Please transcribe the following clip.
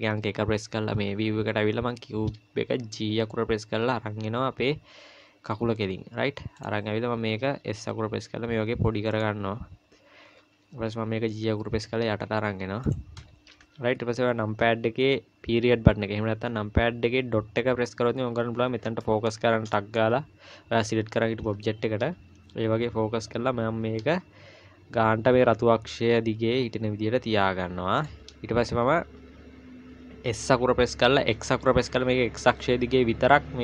ටක් අංක 1 ප්‍රෙස් කරලා මේ view එකට අවිලා මම cube එක G අකුර ප්‍රෙස් කරලා අරන් එනවා අපේ කකුල කෙලින් right අරන් ඇවිල්ලා මම මේක S අකුර ප්‍රෙස් කරලා මේ වගේ පොඩි කර ගන්නවා ඊට පස්සේ මම මේක G අකුර ප්‍රෙස් කරලා යටට අරන් එනවා right ඊට පස්සේ numpad එකේ period button එක එහෙම නැත්නම් numpad එකේ dot එක press කරොත් නේ ඔයගොල්ලන් බලන්න මෙතනට focus කරන්න ටක් ගාලා ඔයා select කරන් හිටපු object එකට ඒ වගේ focus කරලා මම මේක ගානට මේ රතු අක්ෂය දිගේ හිටින විදියට තියා ගන්නවා ඊට පස්සේ මම S අකුර press කරලා X අකුර press කරලා මේක X අක්ෂය දිගේ විතරක්